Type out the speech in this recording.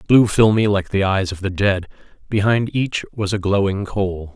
blue filmy like the eyes of the dead. Behind each was a glowing coal.